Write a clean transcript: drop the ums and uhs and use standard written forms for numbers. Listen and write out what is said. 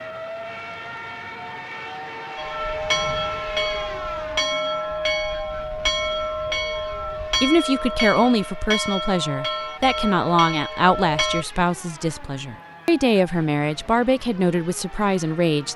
Even if you could care only for personal pleasure, that cannot long outlast your spouse's displeasure. On the very day of her marriage, Barbaik had noted with surprise and rage